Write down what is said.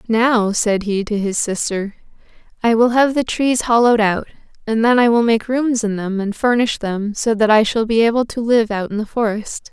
"Now," said he to his sister, "I will have the trees hollowed out, and then I will make rooms in them and furnish them so that I shall be able to live out in the forest."